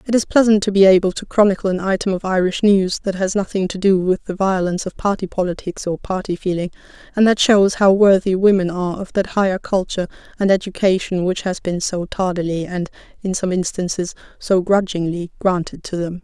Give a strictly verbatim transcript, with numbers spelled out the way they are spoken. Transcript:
It is pleasant to be able to chronicle an item of Irish news that has nothing to do with the violence of party politics or party feeling, and that shows how worthy women are of that higher culture and education which has been so tardily and, in some instances, so grudgingly granted to them.